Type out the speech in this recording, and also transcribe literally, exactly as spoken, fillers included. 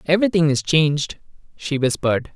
Everything is changed, she whispered.